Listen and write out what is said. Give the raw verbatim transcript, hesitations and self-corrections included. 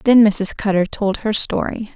Then Missus Cutter told her story.